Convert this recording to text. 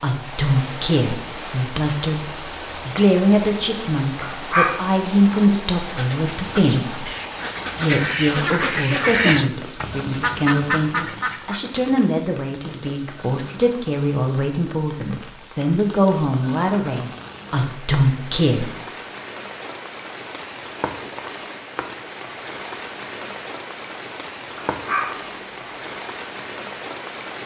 I don't care, he blustered, glaring at the chipmunk that eyed him from the top rail of the fence. Yes, of course, certainly, agreed Mrs. Candlepin, as she turned and led the way to the big four-seated carryall waiting for them. Then we'll go home right away. I don't care.